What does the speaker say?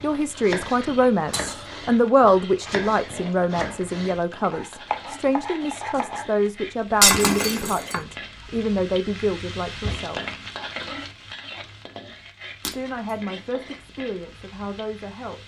Your history is quite a romance, and the world, which delights in romances and yellow colours, strangely mistrusts those which are bound in living parchment, even though they be gilded like yourself. Soon I had my first experience of how those are helped